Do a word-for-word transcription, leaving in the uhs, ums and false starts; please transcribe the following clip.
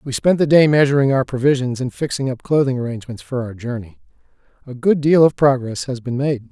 We spent the day measuring our provisions and fixing up clothing arrangements for our journey. A good deal of progress has been made.